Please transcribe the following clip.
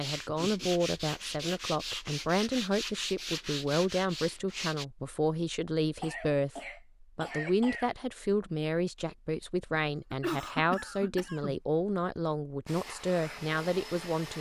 They had gone aboard about 7 o'clock, and Brandon hoped the ship would be well down Bristol Channel before he should leave his berth. But the wind that had filled Mary's jackboots with rain and had howled so dismally all night long would not stir now that it was wanting.